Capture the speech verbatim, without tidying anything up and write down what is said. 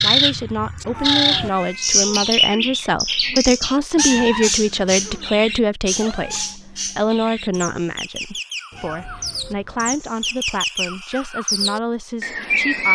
why they should not openly acknowledge to her mother and herself what their constant behavior to each other declared to have taken place, Eleanor could not imagine. For, and I climbed onto the platform just as the Nautilus's chief